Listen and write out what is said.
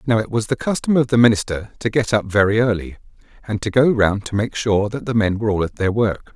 Now it was the custom of the minister to get up very early, and to go round to make sure that the men were all at their work.